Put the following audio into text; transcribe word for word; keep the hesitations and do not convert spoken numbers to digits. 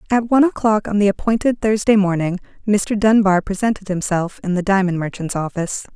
At one o'clock on the appointed Thursday morning, Mister Dunbar presented himself in the diamond merchant's office.